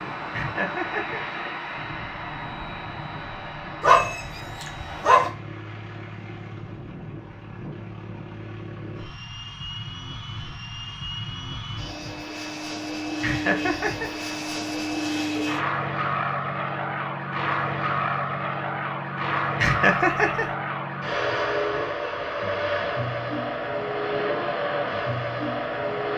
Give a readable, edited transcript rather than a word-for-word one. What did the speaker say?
(no speech)